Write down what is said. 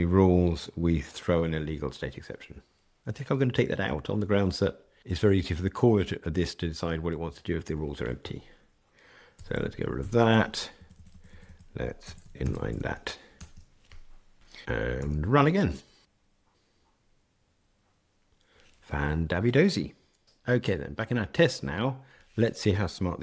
rules, we throw in a legal state exception. I think I'm going to take that out on the grounds that it's very easy for the court of this to decide what it wants to do if the rules are empty. So let's get rid of that. Let's inline that. And run again. Fan-dabby-dozy. Okay then, back in our test now. Let's see how smart